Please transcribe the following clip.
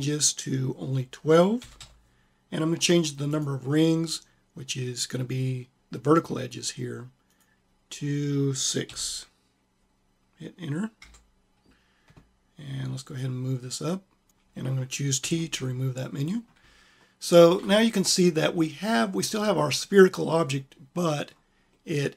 this to only 12. And I'm going to change the number of rings, which is going to be the vertical edges here, to 6. Hit enter. And let's go ahead and move this up. And I'm going to choose T to remove that menu. So now you can see that we still have our spherical object, but it